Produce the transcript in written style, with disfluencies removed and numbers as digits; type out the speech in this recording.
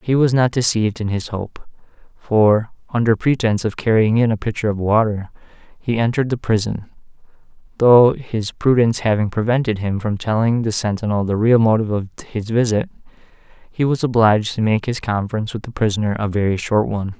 He was not deceived in his hope, for, under pretense of carrying in a pitcher of water, he entered the prison, though his prudence having prevented him from telling the sentinel the real motive of his visit. He was obliged to make his conference with the prisoner a very short one.